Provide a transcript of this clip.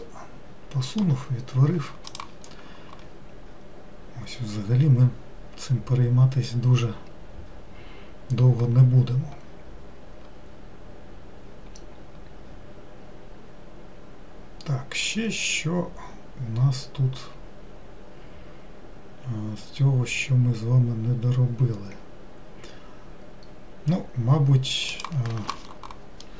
посунув, відтворив. Ось взагалі ми цим перейматися дуже довго не будемо. Так, ще що у нас тут з цього, що ми з вами не доробили. Ну, мабуть,